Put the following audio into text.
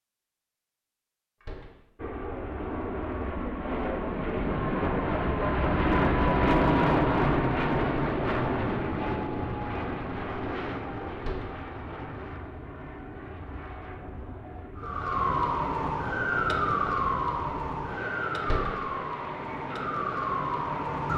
(no speech)